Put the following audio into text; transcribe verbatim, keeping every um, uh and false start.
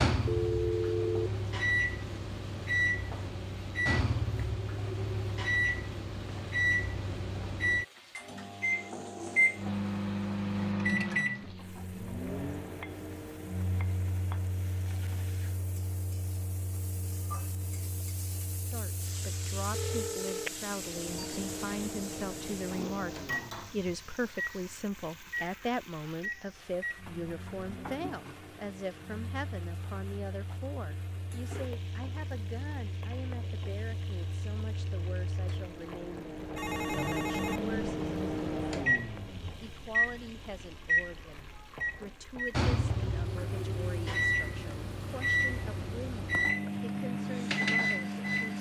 His lids proudly and confined himself to the remark, "It is perfectly simple." At that moment, a fifth uniform fell, as if from heaven, upon the other four. "You say, I have a gun. I am at the barricade. So much the worse. I shall remain there. So much the worse is equality has an organ, gratuitous and obligatory instruction. Question of women. It concerns mothers.